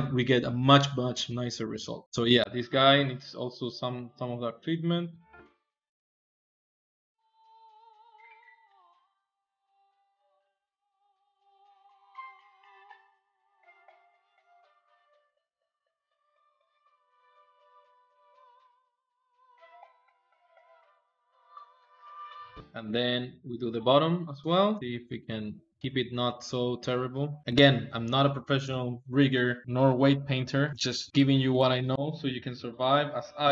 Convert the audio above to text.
we get a much nicer result. So yeah, this guy needs also some of that treatment. And then we do the bottom as well. See if we can keep it not so terrible. Again, I'm not a professional rigger nor weight painter, just giving you what I know so you can survive as I